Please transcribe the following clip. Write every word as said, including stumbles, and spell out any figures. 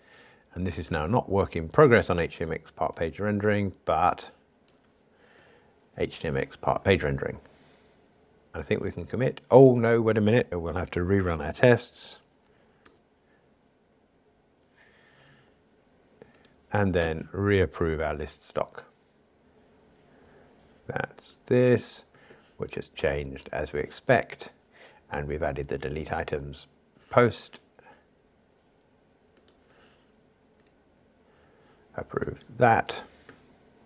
And this is now not work in progress on H T M X part page rendering, but H T M X part page rendering. I think we can commit. Oh no, wait a minute, we'll have to rerun our tests. And then reapprove our list stock. That's this, which has changed as we expect. And we've added the delete items post. Approve that.